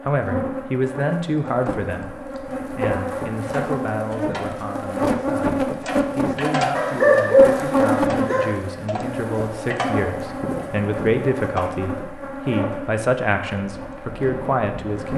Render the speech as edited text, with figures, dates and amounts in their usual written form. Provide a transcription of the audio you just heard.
However, he was then too hard for them, and in the several battles that were on the side, he slew not fewer than 50,000 of the Jews in the interval of 6 years, and with great difficulty, he, by such actions, procured quiet to his kingdom.